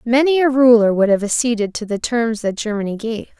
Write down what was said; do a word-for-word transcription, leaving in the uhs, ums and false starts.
Many a ruler would have acceded to the terms that Germany gave.